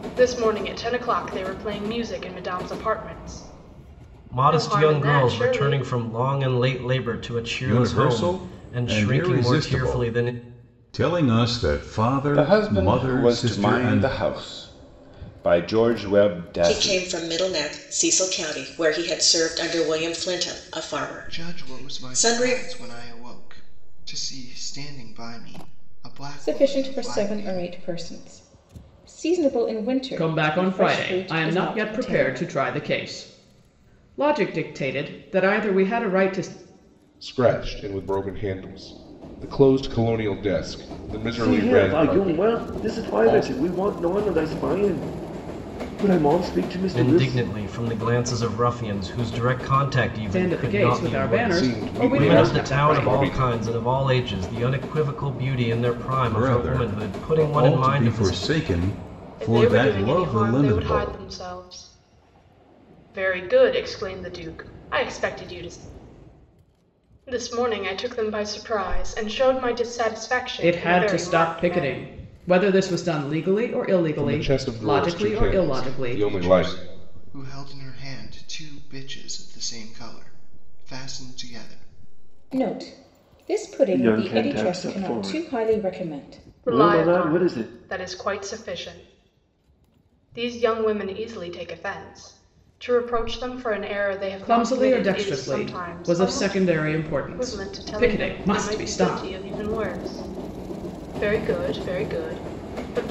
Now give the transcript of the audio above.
This morning at 10 o'clock they were playing music in Madame's apartments. Modest young girls returning from long and late labor to a cheerless home and shrinking more tearfully than telling us that father, mother, was sister, to mind the house. By George Webb Dassey. He came from Middle Neck, Cecil County, where he had served under William Flintham, a farmer. Judge, what was my surprise when I awoke to see standing by me a black sufficient for 7 or 8 persons. Seasonable in winter. Come back on Friday. I am not yet prepared to try the case. Logic dictated that either we had a right to... Scratched and with broken handles. The closed colonial desk. The miserably red... young well, this is violated. We want no one of thy spying. Could I mom speak to Mr. Indignantly from the glances of ruffians whose direct contact even stand at the gates with our banners, or we women of the town of all kinds and of all ages, the unequivocal beauty in their prime of her womanhood, putting one in mind of forsaken for that love the limit. They would hide themselves. Very good, exclaimed the Duke. I expected you to... This morning I took them by surprise and showed my dissatisfaction. It had to stop picketing. Whether this was done legally or illegally, logically or illogically. The only light. Who held in her hand 2 bitches of the same color, fastened together. Note: this pudding the Eddie Trust cannot too highly recommend. Rely upon what is it? That is quite sufficient. These young women easily take offense. To reproach them for an error they have clumsily or dexterously was of secondary importance. Picketing must be stopped. Even worse. Very good, very good. But